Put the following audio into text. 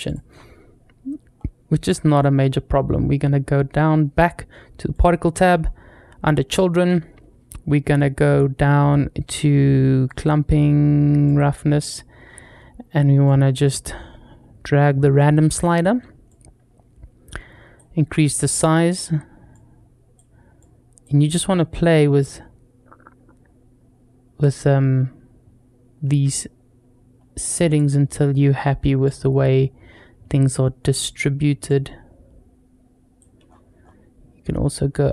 which is not a major problem. We're going to go down back to the particle tab. Under children, we're going to go down to clumping roughness, and we want to just drag the random slider, increase the size, and you just want to play with these settings until you're happy with the way things are distributed. You can also go